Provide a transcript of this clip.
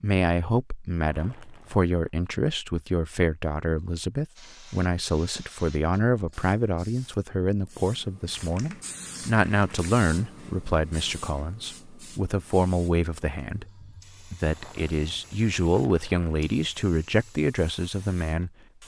May I hope, madam, for your interest with your fair daughter Elizabeth, when I solicit for the honor of a private audience with her in the course of this morning? Not now to learn, replied Mr. Collins, with a formal wave of the hand, that it is usual with young ladies to reject the addresses of the man